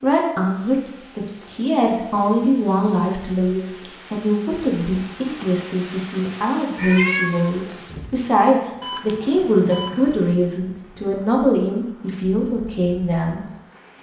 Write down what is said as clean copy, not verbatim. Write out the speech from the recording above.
Red answered that he had only one life to lose, and it would be interesting to see how brave he was. Besides, the king would have good reason to ennoble him if he overcame them.